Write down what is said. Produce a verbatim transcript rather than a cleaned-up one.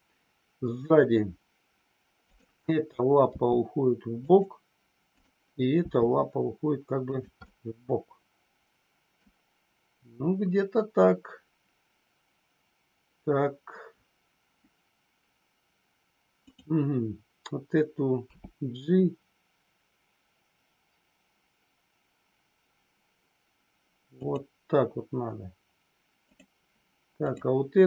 Сзади эта лапа уходит в бок, и эта лапа уходит как бы в бок. Ну, где-то так. Так. Угу. Вот эту G. Вот так вот надо. Так, а вот это